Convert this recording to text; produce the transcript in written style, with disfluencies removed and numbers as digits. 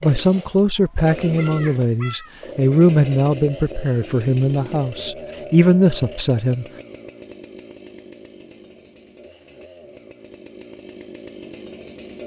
By some closer packing among the ladies, a room had now been prepared for him in the house. Even this upset him.